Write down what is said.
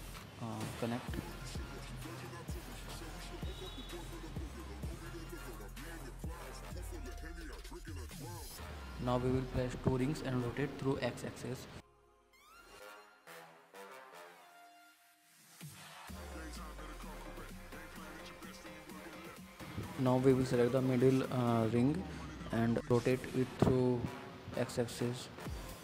connect. Now we will place 2 rings and rotate through x-axis. Now we will select the middle ring and rotate it through x-axis.